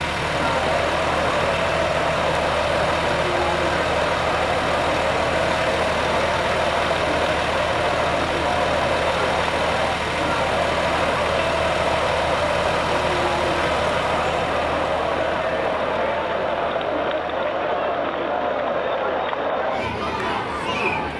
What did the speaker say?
(no speech)